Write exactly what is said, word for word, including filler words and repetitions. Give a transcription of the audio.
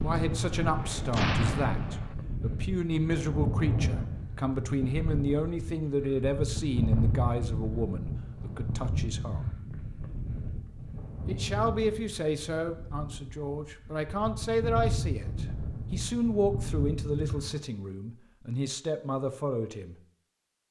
Why had such an upstart as that, a puny, miserable creature, come between him and the only thing that he had ever seen in the guise of a woman that could touch his heart? "It shall be if you say so," answered George, "but I can't say that I see it." He soon walked through into the little sitting room, and his stepmother followed him.